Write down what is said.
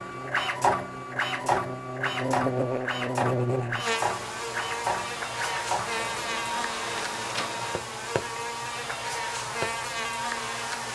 (no speech)